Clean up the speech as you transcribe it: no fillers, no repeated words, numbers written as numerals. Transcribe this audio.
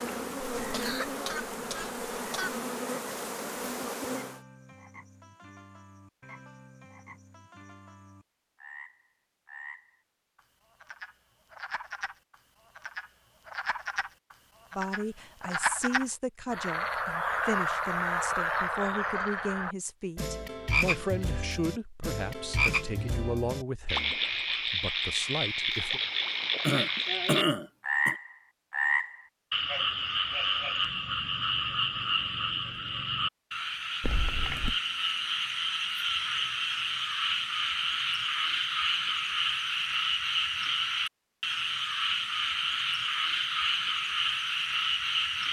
Body, I seized the cudgel and finished the monster before he could regain his feet. My friend should, perhaps, have taken you along with him, but the slight, if...